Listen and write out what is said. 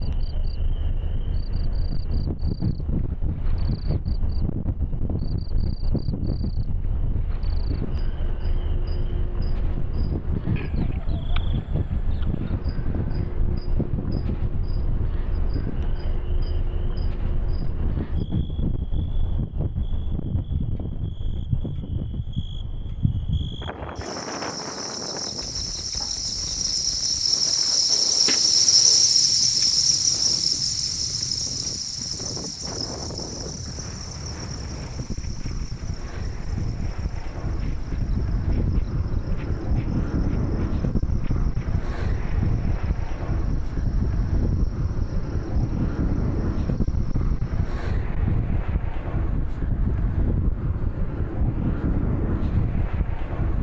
(no speech)